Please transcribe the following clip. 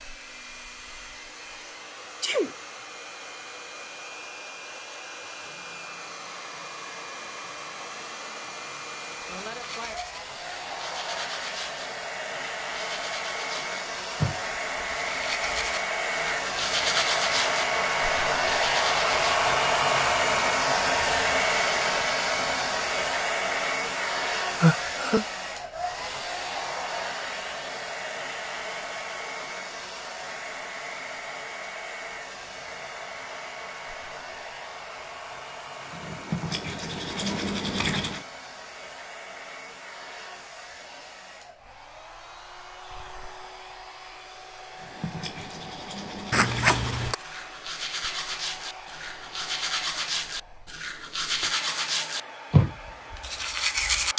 Don't let it fire.